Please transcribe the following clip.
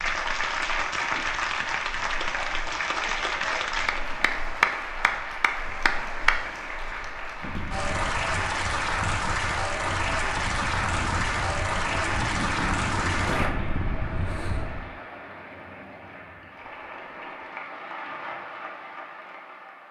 (no speech)